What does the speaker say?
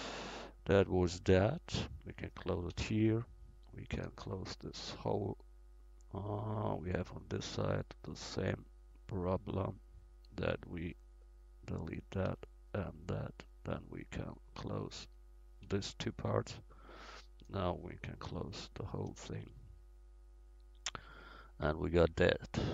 That was that. We can close it here. We can close this whole. We have on this side the same problem, that we delete that and that. Then we can close these two parts. Now we can close the whole thing. And we got that.